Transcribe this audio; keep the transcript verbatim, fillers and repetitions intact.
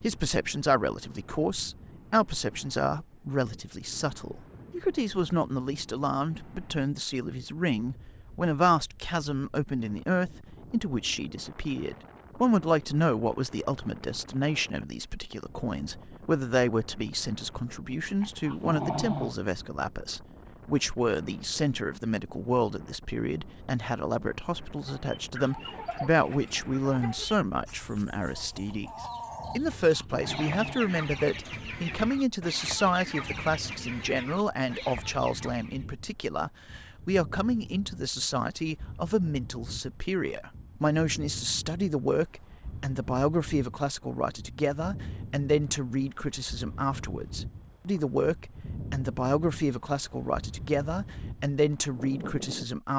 His perceptions are relatively coarse, our perceptions are relatively subtle. Eucrates was not in the least alarmed, but turned the seal of his ring, when a vast chasm opened in the earth, into which she disappeared. One would like to know what was the ultimate destination of these particular coins, whether they were to be sent as contributions to one of the temples of Aesculapius, which were the centre of the medical world at this period, and had elaborate hospitals attached to them, about which we learn so much from Aristides. In the first place, we have to remember that in coming into the society of the classics in general, and of Charles Lamb in particular, we are coming into the society of a mental superior. My notion is to study the work and the biography of a classical writer together, and then to read criticism afterwards. Study the work and the biography of a classical writer together, and then to read criticism afterwards.